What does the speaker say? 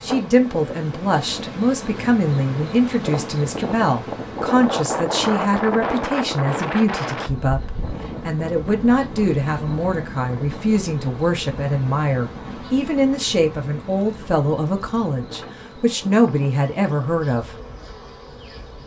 She dimpled and blushed most becomingly when introduced to Mr. Bell, conscious that she had her reputation as a beauty to keep up, and that it would not do to have a Mordecai refusing to worship and admire, even in the shape of an old fellow of a college, which nobody had ever heard of.